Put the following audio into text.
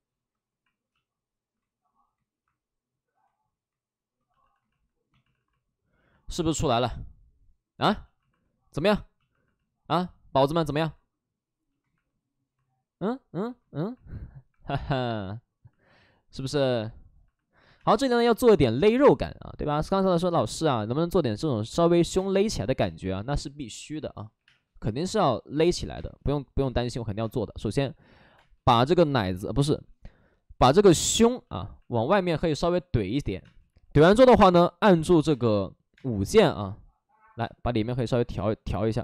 是不是出来了？啊？怎么样？啊，宝子们怎么样？哈哈，是不是？好，这里呢要做一点勒肉感啊，对吧？刚才说老师啊，能不能做点这种稍微胸勒起来的感觉啊？那是必须的啊，肯定是要勒起来的，不用担心，我肯定要做的。首先，把这个奶子不是，把这个胸啊往外面可以稍微怼一点，怼完之后的话呢，按住这个5键啊，来把里面可以稍微调一下。